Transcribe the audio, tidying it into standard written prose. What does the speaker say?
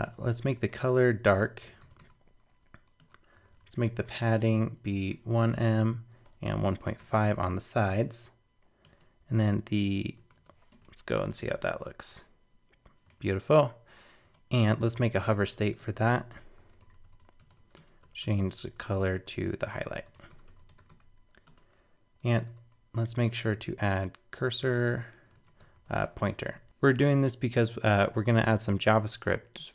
Let's make the color dark. Let's make the padding be 1em and 1.5 on the sides. And then let's go and see how that looks. Beautiful. And let's make a hover state for that. Change the color to the highlight. And let's make sure to add cursor pointer. We're doing this because we're going to add some JavaScript